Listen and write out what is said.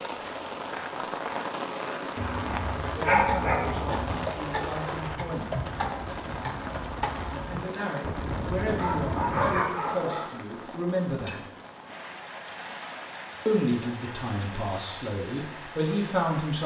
Starting point. And now, wherever you are, everything close to you, remember that. Only did the time pass slowly, for he found himself